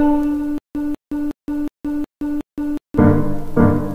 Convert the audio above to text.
(no speech)